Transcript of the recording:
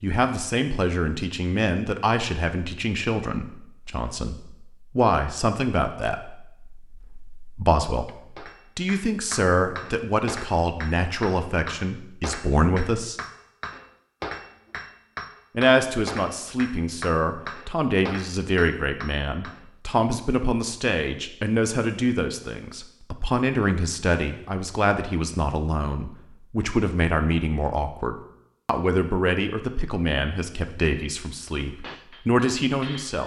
You have the same pleasure in teaching men that I should have in teaching children. Johnson. Why, something about that. Boswell. Do you think, sir, that what is called natural affection is born with us? And as to his not sleeping, sir, Tom Davies is a very great man. Tom has been upon the stage and knows how to do those things. Upon entering his study, I was glad that he was not alone, which would have made our meeting more awkward. Not whether Baretti or the pickle man has kept Davies from sleep, nor does he know himself.